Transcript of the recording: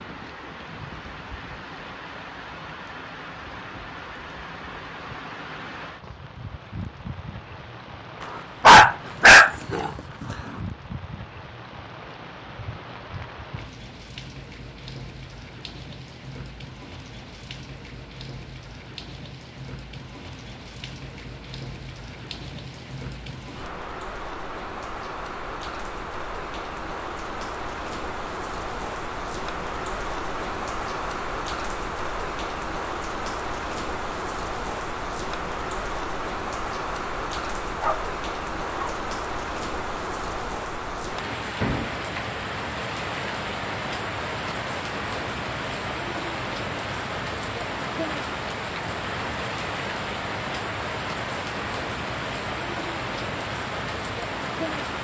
(no speech)